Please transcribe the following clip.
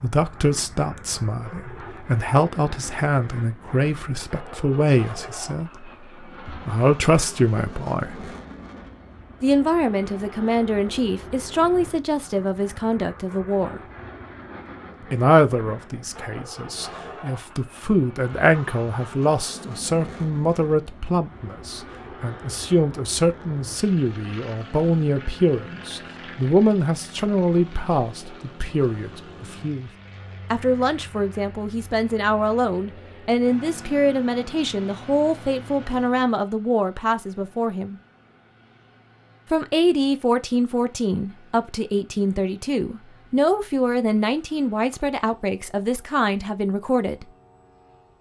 The doctor stopped smiling and held out his hand in a grave, respectful way as he said, "I'll trust you, my boy." The environment of the Commander-in-Chief is strongly suggestive of his conduct of the war. In either of these cases, if the foot and ankle have lost a certain moderate plumpness and assumed a certain sinewy or bony appearance, the woman has generally passed the period of youth. After lunch, for example, he spends an hour alone, and in this period of meditation the whole fateful panorama of the war passes before him. From AD 1414 up to 1832, no fewer than 19 widespread outbreaks of this kind have been recorded.